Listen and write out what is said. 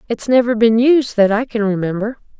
It's never been used that I can remember.